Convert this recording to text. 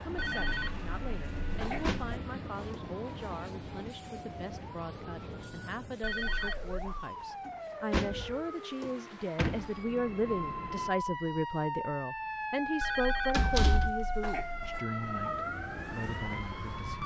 Come at 7, not later, and you will find my father's old jar replenished with the best broadcut and half a dozen churchwarden pipes. I am as sure that she is dead as that we are living, decisively replied the Earl, and he spoke but according to his belief. During the night, lighted by a lamp of deceit,